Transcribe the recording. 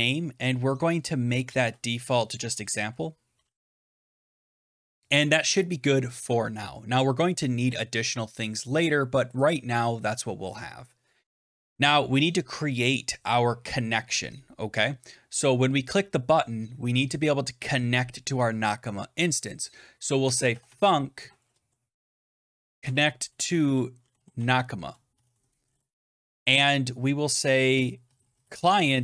name, and we're going to make that default to just example. And that should be good for now. Now we're going to need additional things later, but right now that's what we'll have. Now we need to create our connection, okay? So when we click the button, we need to be able to connect to our Nakama instance. So we'll say func connect to Nakama. And we will say client